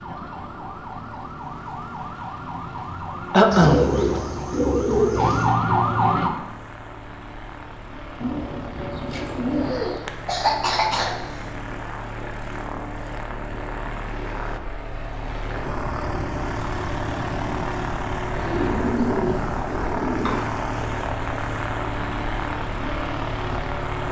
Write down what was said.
(no speech)